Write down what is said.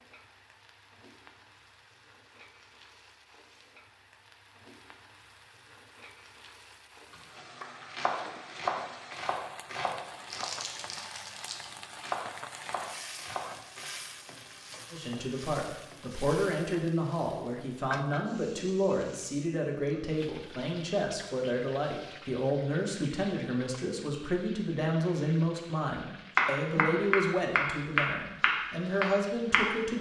To depart. The porter entered in the hall, where he found none but 2 lords seated at a great table, playing chess for their delight. The old nurse who tended her mistress was privy to the damsel's inmost mind. The lady was wedded to the baron, and her husband took her to